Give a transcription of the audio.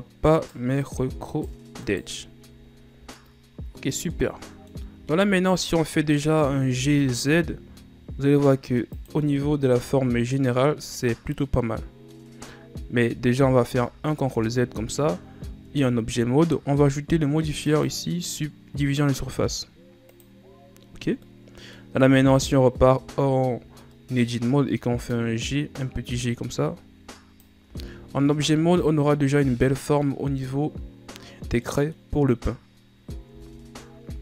pas me recruter. Ok, super. Donc là maintenant, si on fait déjà un GZ, vous allez voir que au niveau de la forme générale, c'est plutôt pas mal. Mais déjà, on va faire un CTRL-Z comme ça et un objet mode. On va ajouter le modifier ici, subdivision de surface. Ok. Là maintenant, si on repart en Edit Mode et qu'on fait un G, un petit G comme ça. En objet mode, on aura déjà une belle forme au niveau des craies pour le pain.